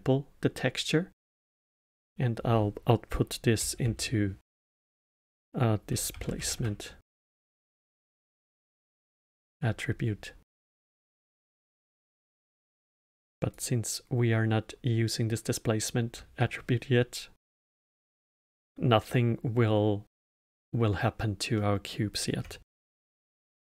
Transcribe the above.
the texture, and I'll output this into displacement attribute. But since we are not using this displacement attribute yet, nothing will happen to our cubes yet.